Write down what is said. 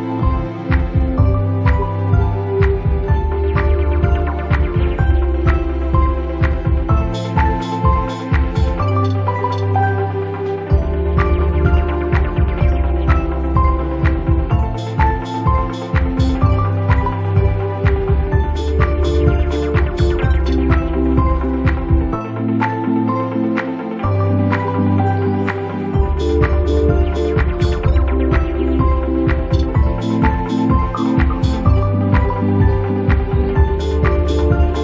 (no speech)